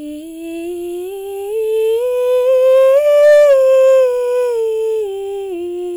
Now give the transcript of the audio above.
(no speech)